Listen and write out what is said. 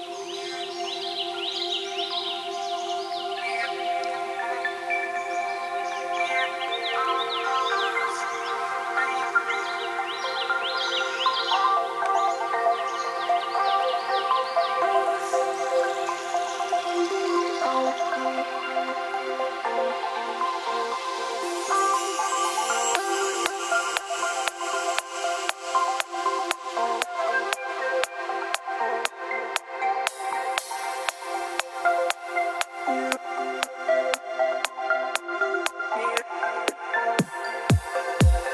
(no speech)